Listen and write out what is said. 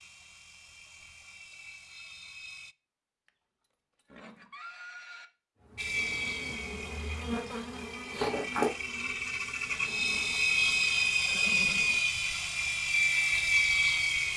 (no speech)